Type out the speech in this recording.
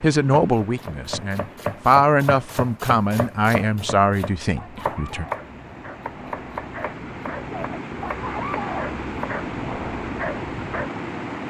'Tis a noble weakness, and far enough from common, I am sorry to think, returned.